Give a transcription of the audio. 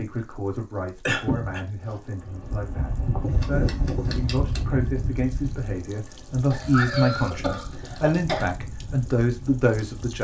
sacred cause of rights before a man who held sentiments like that. So, having lodged a protest against his behaviour, and thus eased my conscience, I leant back and dozed the doze of the